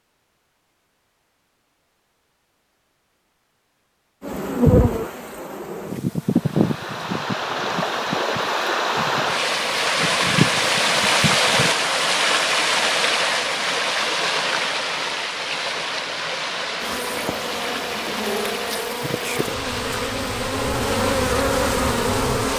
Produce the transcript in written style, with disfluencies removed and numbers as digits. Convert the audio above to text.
(no speech)